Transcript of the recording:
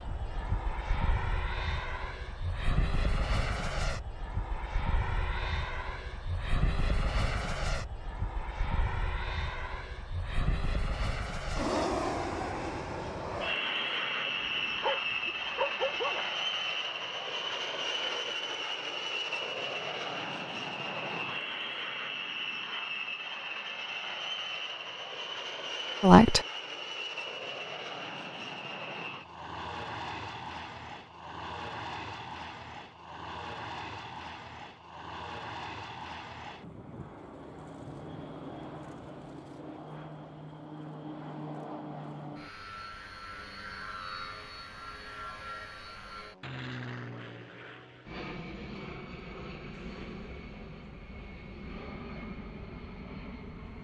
Select.